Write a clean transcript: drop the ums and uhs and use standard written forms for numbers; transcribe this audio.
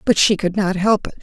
but she could not help it.